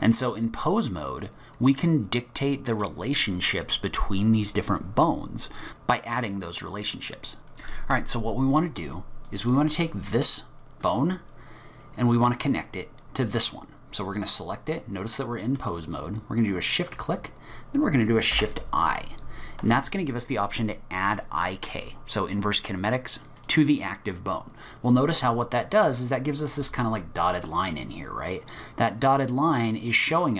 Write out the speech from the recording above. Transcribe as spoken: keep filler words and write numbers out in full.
And so in pose mode, we can dictate the relationships between these different bones by adding those relationships. All right, so what we want to do is we want to take this bone and we want to connect it to this one. So we're going to select it. Notice that we're in pose mode. We're going to do a shift click, then we're going to do a shift I. And that's going to give us the option to add I K, so inverse kinematics, to the active bone. Well, notice how what that does is that gives us this kind of like dotted line in here, right? That dotted line is showing